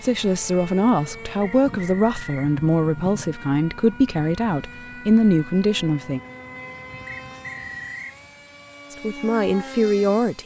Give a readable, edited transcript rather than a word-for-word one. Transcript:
Socialists are often asked how work of the rougher and more repulsive kind could be carried out in the new condition of things. With my inferiority